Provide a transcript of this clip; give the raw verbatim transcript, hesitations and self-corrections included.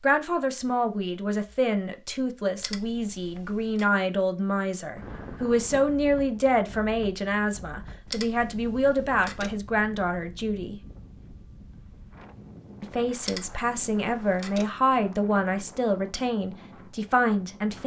Grandfather Smallweed was a thin, toothless, wheezy, green-eyed old miser, who was so nearly dead from age and asthma that he had to be wheeled about by his granddaughter, Judy. Faces passing ever may hide the one I still retain, defined and